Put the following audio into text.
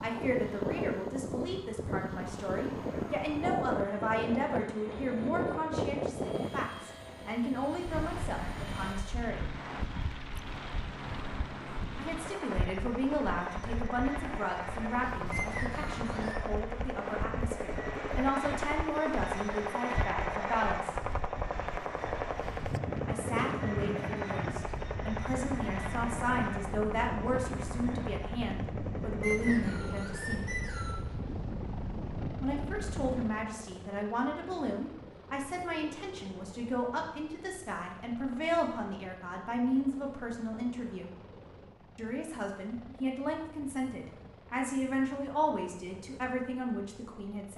I fear that the reader will disbelieve this part of my story, yet in no other have I endeavored to adhere more conscientiously to facts, and can only throw myself upon his charity. I had stipulated for being allowed to take abundance of rugs and wrappings as protection from the cold of the upper atmosphere, and also 10 or a dozen good-sized bags of ballast. I sat and waited for the worst, and presently I saw signs as though that worst were soon to be at hand, for the balloon had begun to sink. When I first told Her Majesty that I wanted a balloon, I said my intention was to go up into the sky and prevail upon the air god by means of a personal interview. Duria's husband, he at length consented, as he eventually always did to everything on which the queen had set